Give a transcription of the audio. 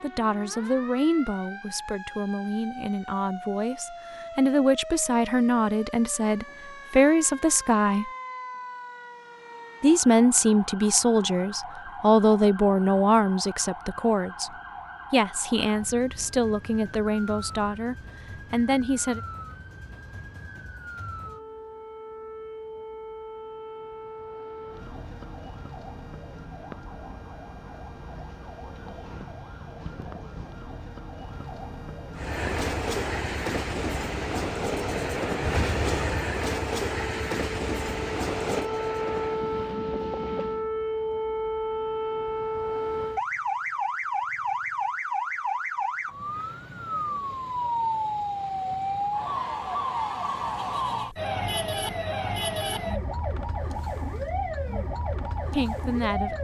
"The Daughters of the Rainbow," whispered Tourmaline in an odd voice, and the witch beside her nodded and said, "Fairies of the Sky." These men seemed to be soldiers, although they bore no arms except the cords. "Yes," he answered, still looking at the Rainbow's daughter, and then he said, Pink, the net of